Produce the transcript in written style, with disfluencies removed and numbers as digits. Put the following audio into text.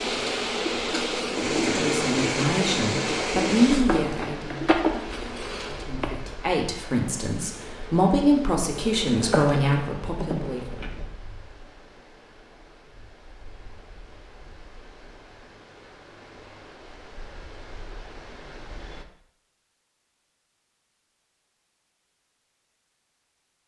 But in the year 1858, for instance, mobbing and prosecutions growing out of a popular belief.